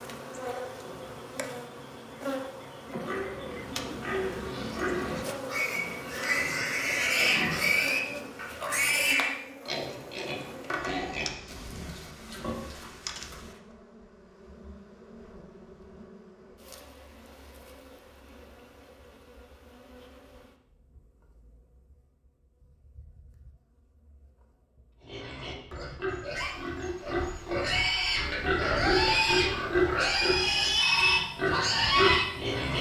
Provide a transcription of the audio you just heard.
(no speech)